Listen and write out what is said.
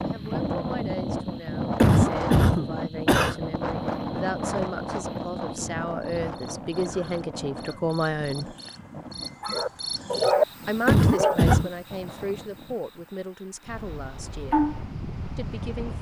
I have worked all my days till now, he said, reviving into memory, without so much as a plot of sour earth as big as your handkerchief to call my own. I marked this place when I came through to the port with Middleton's cattle last year. Should be giving